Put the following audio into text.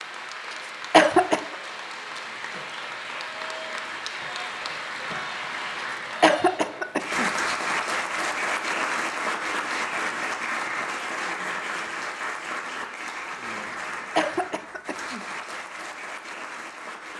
(no speech)